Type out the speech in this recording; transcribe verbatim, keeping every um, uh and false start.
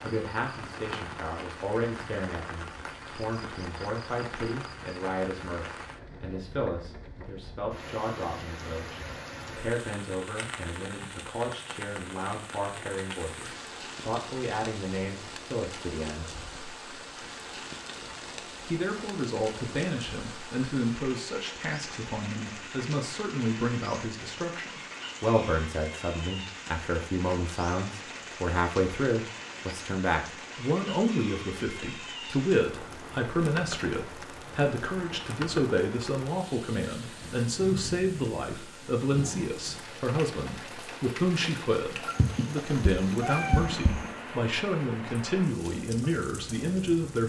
A good half of the station crowd was already staring at them, torn between horrified pity and riotous mirth, and as Phyllis, with her svelte jaw-dropping approach, the pair bent over and emitted a college cheer in loud, far-carrying voices, thoughtfully adding the name Phyllis to the end. He therefore resolved to banish him, and to impose such tasks upon him as must certainly bring about his destruction. Well, Vern said suddenly, after a few moments' silence, we're halfway through. Let's turn back. One only of the fifty, to wit, Hypermnestra, had the courage to disobey this unlawful command, and so saved the life of Lynceus, her husband, with whom she fled, the condemned without mercy, by showing them continually in mirrors the images of their